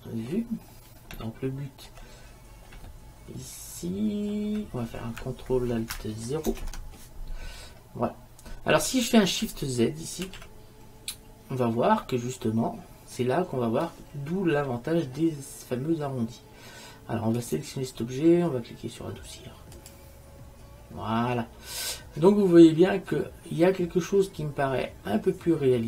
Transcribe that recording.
vue. Donc le but ici, on va faire un CTRL ALT 0. Voilà. Alors si je fais un SHIFT Z ici, on va voir que justement, c'est là qu'on va voir d'où l'avantage des fameux arrondis. Alors on va sélectionner cet objet, on va cliquer sur adoucir. Voilà. Donc vous voyez bien qu'il y a quelque chose qui me paraît un peu plus réaliste.